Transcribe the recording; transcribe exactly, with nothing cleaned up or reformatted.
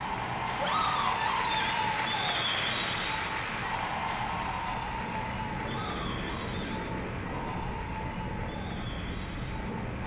(no speech)